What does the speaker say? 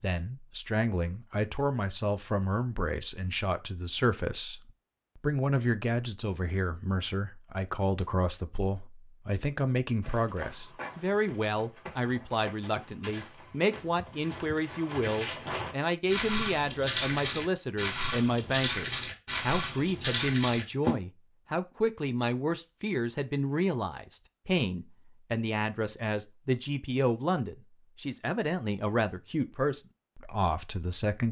Then, strangling, I tore myself from her embrace and shot to the surface. "Bring one of your gadgets over here, Mercer," I called across the pool. "I think I'm making progress." "Very well," I replied reluctantly. "Make what inquiries you will," and I gave him the address of my solicitors and my bankers. How brief had been my joy! How quickly my worst fears had been realized. Payne, and the address as the GPO, London. She's evidently a rather cute person. Off to the second